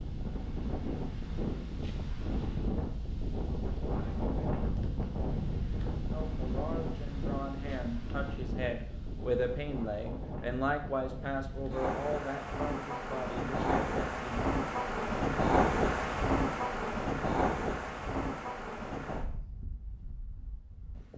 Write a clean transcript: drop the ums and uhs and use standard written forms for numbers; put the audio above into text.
He felt a large and broad hand touch his head with a pain leg, and likewise pass over all that part of his body which had been injured.